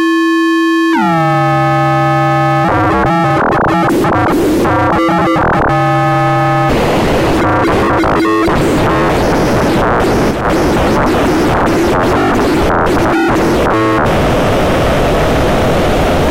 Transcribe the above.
(no speech)